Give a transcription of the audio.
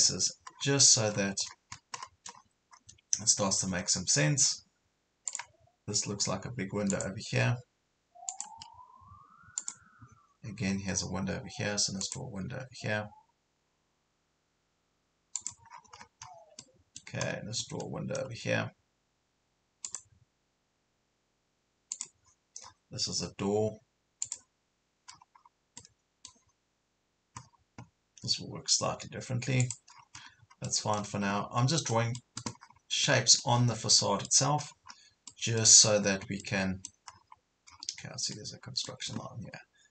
just so that it starts to make some sense. This looks like a big window over here. Again, here's a window over here, so let's draw a window over here. Okay, let's draw a window over here. This is a door. This will work slightly differently. That's fine for now. I'm just drawing shapes on the facade itself, just so that we can, okay, I see there's a construction line here.